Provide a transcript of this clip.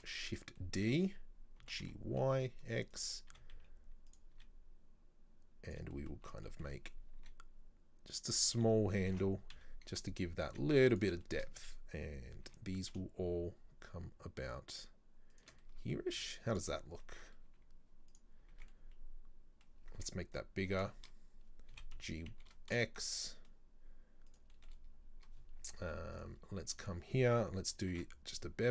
Shift D, GY, X, and we will kind of make just a small handle just to give that little bit of depth, and these will all come about here-ish. How does that look? Let's make that bigger. GX. Let's come here. Let's do just a bevel.